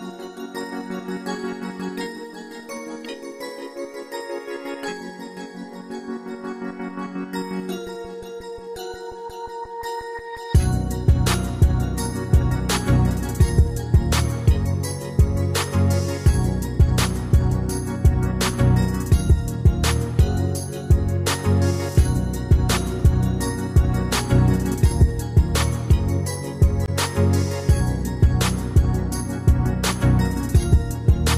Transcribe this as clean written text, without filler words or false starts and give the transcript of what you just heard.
(no speech)